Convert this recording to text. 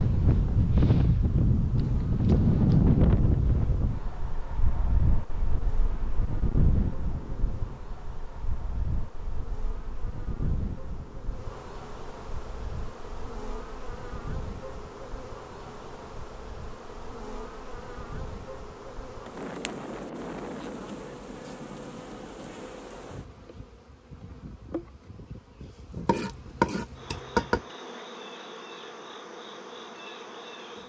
(no speech)